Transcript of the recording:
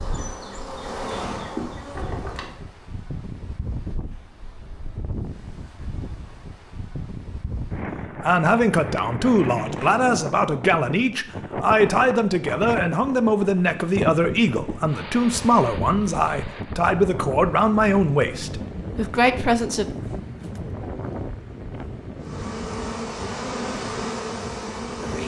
And having cut down 2 large bladders, about 1 gallon each, I tied them together and hung them over the neck of the other eagle, and the 2 smaller ones I tied with a cord round my own waist. With great presence of...